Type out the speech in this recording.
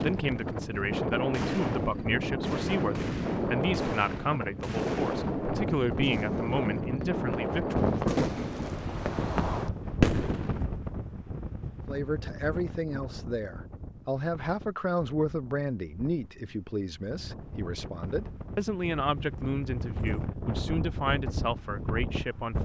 Then came the consideration that only 2 of the Buccaneer ships were seaworthy, and these could not accommodate the whole force, particularly being at the moment indifferently victualled. Flavor to everything else there. "I'll have half a crown's worth of brandy, neat, if you please, miss," he responded. Presently an object loomed into view, which soon defined itself for a great ship on